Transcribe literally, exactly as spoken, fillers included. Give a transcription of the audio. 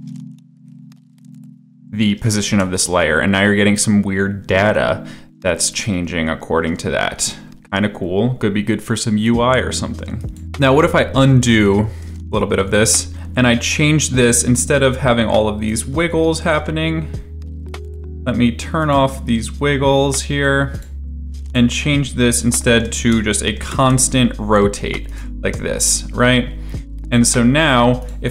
the position of this layer. And now you're getting some weird data that's changing according to that. Kind of cool. Could be good for some U I or something. Now, what if I undo a little bit of this and I change this, instead of having all of these wiggles happening, let me turn off these wiggles here and change this instead to just a constant rotate like this, right? And so now, if